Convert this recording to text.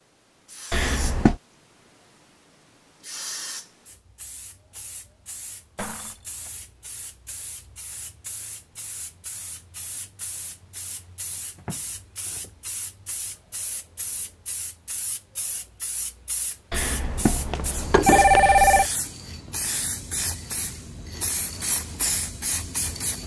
(no speech)